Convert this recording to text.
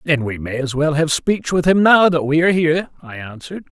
"Then we may as well have speech with him now that we are here," I answered.